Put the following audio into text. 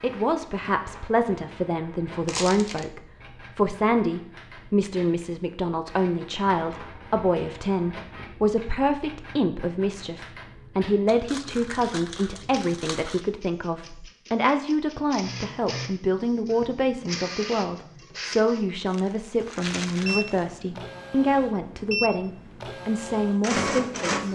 It was perhaps pleasanter for them than for the grown folk, for Sandy, Mr. and Mrs. McDonald's only child, a boy of 10, was a perfect imp of mischief, and he led his 2 cousins into everything that he could think of. And as you decline to help in building the water basins of the world, so you shall never sip from them when you are thirsty. Nightingale went to the wedding and sang more sweetly